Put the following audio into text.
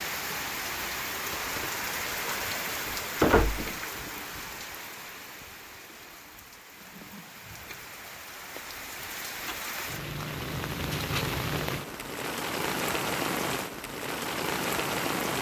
(no speech)